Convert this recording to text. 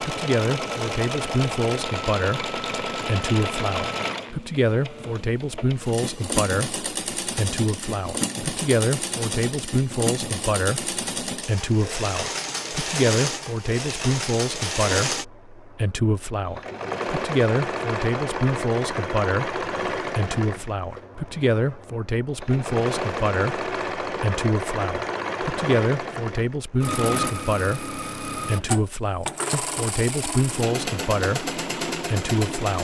Cook together 4 tablespoonfuls of butter and 2 of flour. Cook together 4 tablespoonfuls of butter and 2 of flour. Cook together 4 tablespoonfuls of butter and 2 of flour. Cook together 4 tablespoonfuls of butter and 2 of flour. Cook together 4 tablespoonfuls of butter and 2 of flour. Cook together 4 tablespoonfuls of butter and 2 of flour. Cook together 4 tablespoonfuls of butter and 2 of flour. 4 tablespoonfuls of butter and 2 of flour.